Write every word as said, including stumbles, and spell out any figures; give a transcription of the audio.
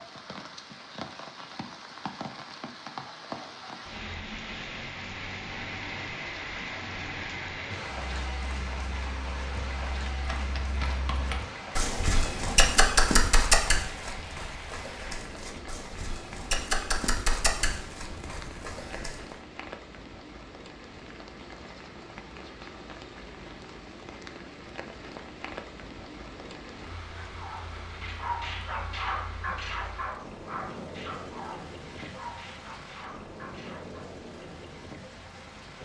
(no speech)